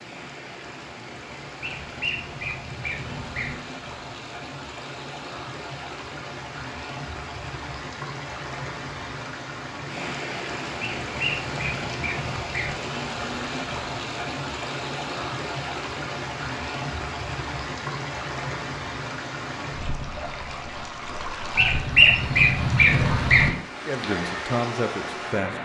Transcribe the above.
Evidence of Tom's efforts to fast